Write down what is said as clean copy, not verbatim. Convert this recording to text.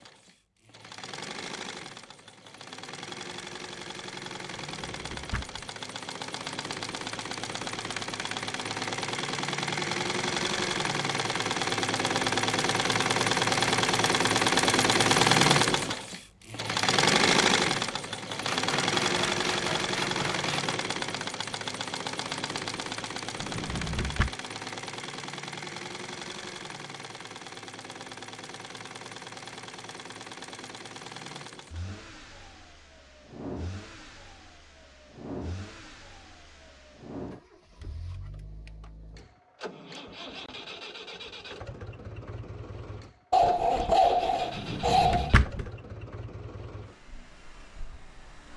(no speech)